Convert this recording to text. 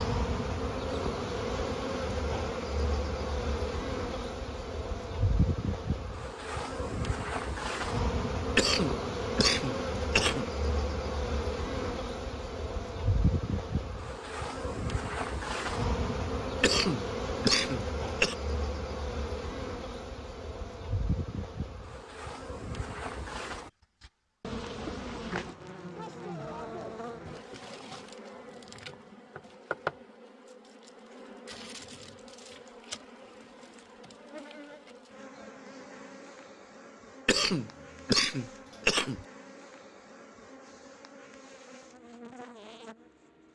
(no speech)